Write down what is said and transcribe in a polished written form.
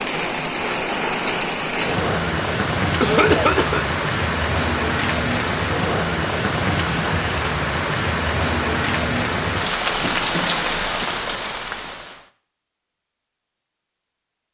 (no speech)